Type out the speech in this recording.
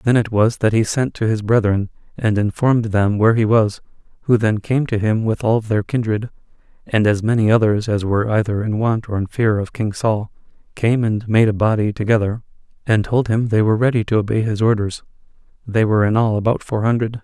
Then it was that he sent to his brethren, and informed them where he was, who then came to him with all their kindred, and as many others as were either in want or in fear of King Saul, came and made a body together, and told him they were ready to obey his orders. They were in all about 400.